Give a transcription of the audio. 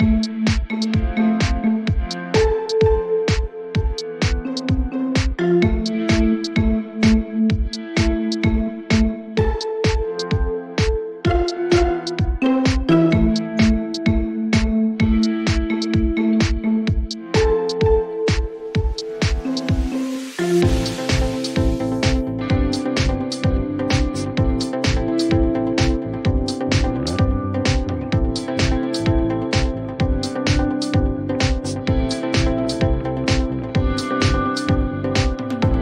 (no speech)